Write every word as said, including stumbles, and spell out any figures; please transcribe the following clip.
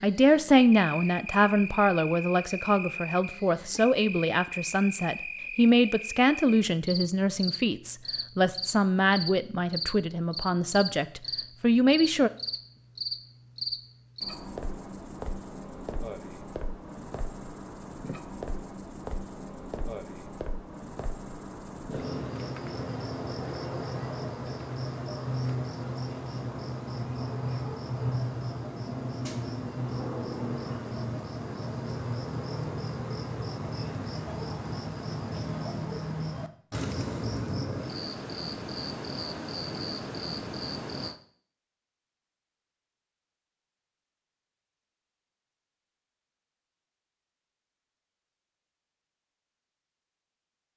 I dare say now, in that tavern parlour where the lexicographer held forth so ably after sunset, he made but scant allusion to his nursing feats, lest some mad wit might have twitted him upon the subject, for you may be sure...